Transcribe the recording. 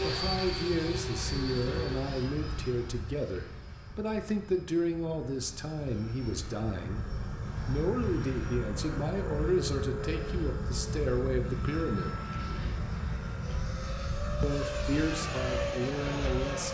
For 5 years, the seigneur and I lived here together, but I think that during all this time he was dying. No, lady, he answered, my orders are to take you up the stairway of the pyramid. Your fierce heart learn a lesson.